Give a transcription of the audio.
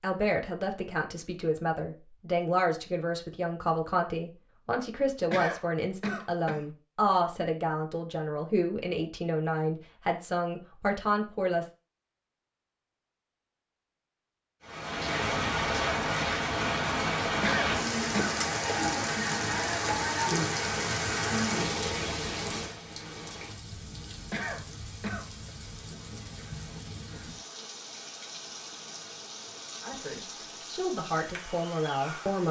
Albert had left the Count to speak to his mother, Danglars to converse with young Cavalcanti. Monte Cristo was for an instant alone. "Ah," said a gallant old general, who, in 1809, had sung "Partant pour la effort," chilled the heart of poor Morrel.